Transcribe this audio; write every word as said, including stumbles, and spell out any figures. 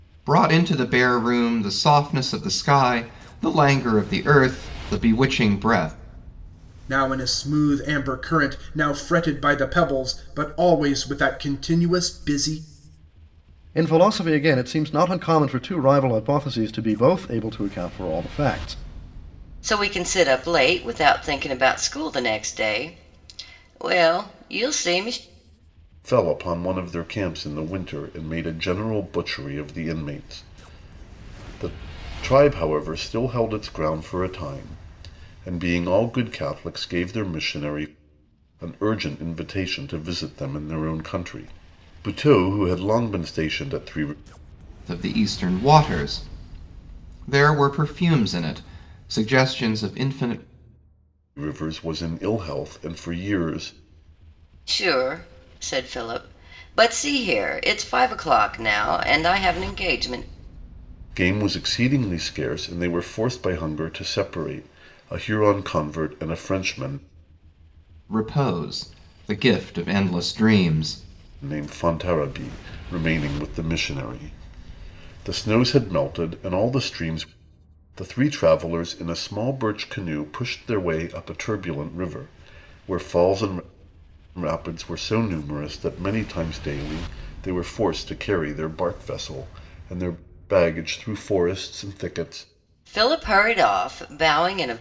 brought into the bare room the softness of the sky, the languor of the earth, the bewitching breath. Now in a smooth amber current, now fretted by the pebbles, but always with that continuous busy. In philosophy, again, it seems not uncommon for two rival hypotheses to be both able to account for all the facts. So we can sit up late without thinking about school the next day. Well, you'll see me. Fell upon one of their camps in the winter and made a general butchery of the inmates. The tribe, however, still held its ground for a time, and being all good Catholics, gave their missionary an urgent invitation to visit them in their own country. Buteau, who had long been stationed at Three of the eastern waters. There were perfumes in it, suggestions of infinite rivers, was in ill health, and for years. Sure, said Philip, but see here, it's five o'clock now, and I have an engagement. Game was exceedingly scarce, and they were forced by hunger to separate, a Huron convert and a Frenchman. Repose, the gift of endless dreams, named Fontarabie, remaining with the missionary. The snows had melted, and all the streams. The three travelers in a small birch canoe pushed their way up a turbulent river, where falls and rapids were so numerous that many times daily they were forced to carry their bark vessel and their baggage through forests and thickets. Philip hurried off, bowing in a